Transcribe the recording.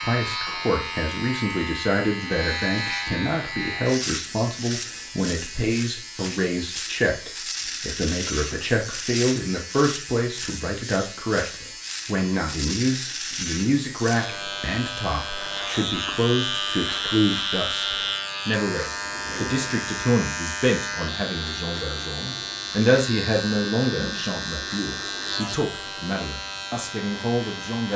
highest court has recently decided that a bank cannot be held responsible when it pays a raised check if the maker of the check failed in the first place to write it out correctly. When not in use, the music rack and top should be closed to exclude dust. Nevertheless, the district attorney was bent on having Jean Valjean, and as he had no longer Champmathieu, he took Madeleine. Thus getting hold of Jean